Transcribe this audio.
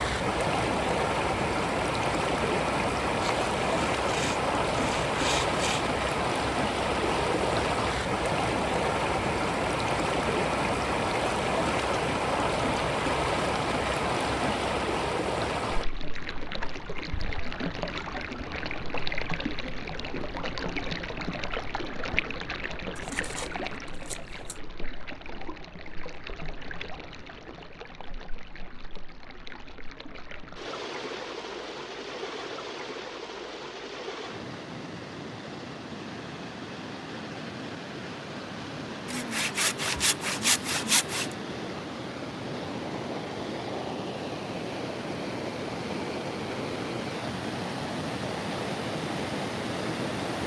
(no speech)